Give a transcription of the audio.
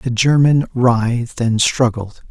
The German writhed and struggled.